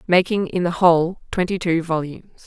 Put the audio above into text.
making in the whole 22 volumes.